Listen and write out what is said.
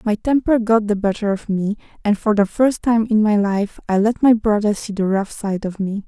My temper got the better of me, and for the first time in my life, I let my brother see the rough side of me.